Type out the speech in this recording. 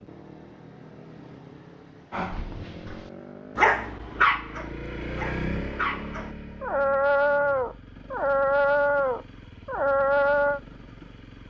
(no speech)